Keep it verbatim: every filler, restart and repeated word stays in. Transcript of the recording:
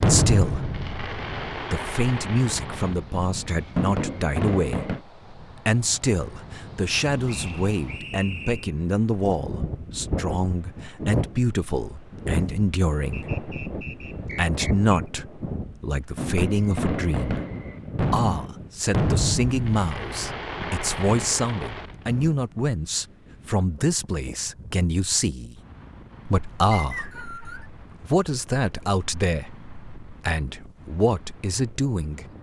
Still, the faint music from the past had not died away. And still, the shadows waved and beckoned on the wall, strong and beautiful and enduring. And not like the fading of a dream. "Ah," said the singing mouse. Its voice sounded, I knew not whence. "From this place can you see?" But ah, what is that out there? And what is it doing?